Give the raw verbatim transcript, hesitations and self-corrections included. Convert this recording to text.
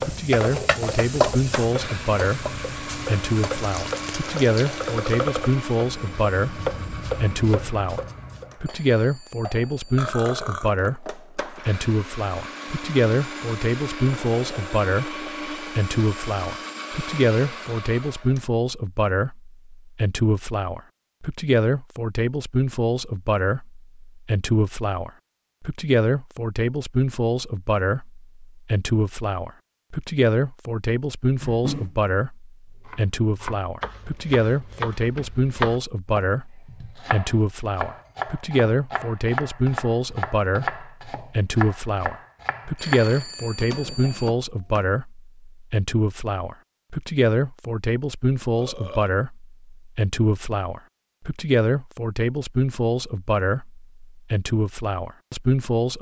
Put together four tablespoonfuls of butter and two of flour. Put together four tablespoonfuls of butter and two of flour. Put together four tablespoonfuls of butter and two of flour. Put together four tablespoonfuls of butter and two of flour. Put together four tablespoonfuls of butter and two of flour. Put together four tablespoonfuls of butter and two of flour. Put together four tablespoonfuls of butter and two of flour. Put together four tablespoonfuls of butter and two of flour. Put together four tablespoonfuls of butter and two of flour. Put together four tablespoonfuls of butter and two of flour. Put together four tablespoonfuls of butter and two of flour. Put together four tablespoonfuls of butter and two of flour. Put together four tablespoonfuls of butter and two of flour. Spoonfuls